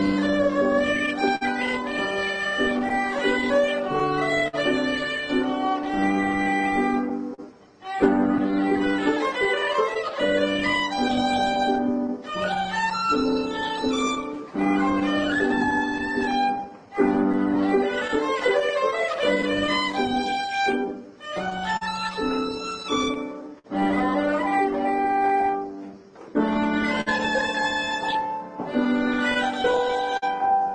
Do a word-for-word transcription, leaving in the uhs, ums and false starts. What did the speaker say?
(no speech)